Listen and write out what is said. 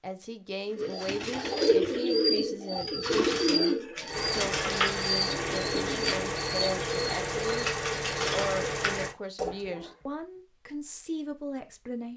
As he gains in wages, if he increases in efficiency, so financial accidents, or in the course of years. One conceivable explanation